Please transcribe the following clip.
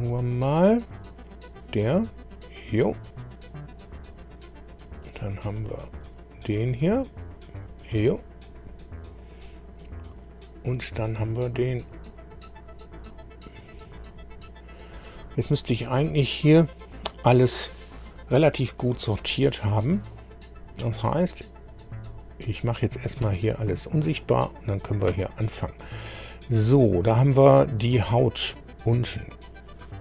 Gucken wir mal. Der. Jo. Dann haben wir den hier. Jo. Und dann haben wir den. Jetzt müsste ich eigentlich hier alles relativ gut sortiert haben. Das heißt, ich mache jetzt erstmal hier alles unsichtbar und dann können wir hier anfangen. So, da haben wir die Haut unten.